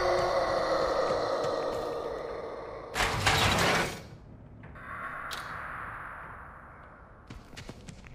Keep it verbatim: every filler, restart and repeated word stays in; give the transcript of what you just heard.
(no speech)